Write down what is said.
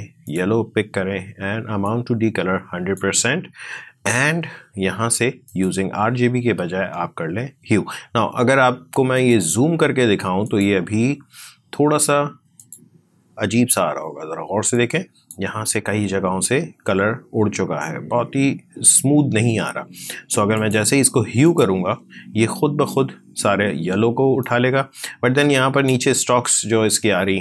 Yellow pick करें and amount to डीकलर 100% and यहाँ से यूजिंग RGB के बजाय आप कर लें ह्यू। नाउ अगर आपको मैं ये जूम करके दिखाऊं तो ये अभी थोड़ा सा अजीब सा आ रहा होगा, ज़रा गौर से देखें। यहाँ से कई जगहों से कलर उड़ चुका है, बहुत ही स्मूथ नहीं आ रहा। सो अगर मैं जैसे ही इसको ह्यू करूँगा ये खुद ब खुद सारे येलो को उठा लेगा। बट देन यहाँ पर नीचे स्टॉक्स जो इसकी आ रही